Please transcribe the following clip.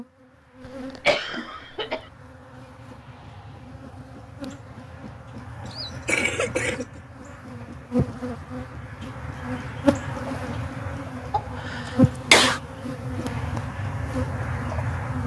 (no speech)